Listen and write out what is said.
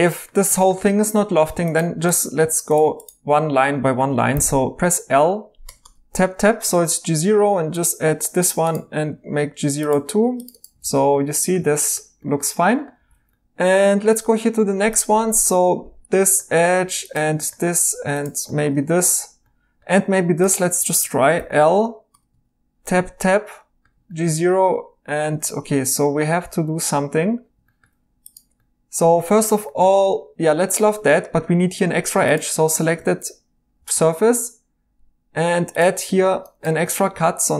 If this whole thing is not lofting, then just let's go one line by one line. So press L, tap, tap, so it's G0, and just add this one and make G0 too. So you see this looks fine. And let's go here to the next one. So this edge and maybe this, let's just try L, tap, tap, G0, and okay, so we have to do something. So first of all, yeah, let's loft that, but we need here an extra edge. So select that surface and add here an extra cut. So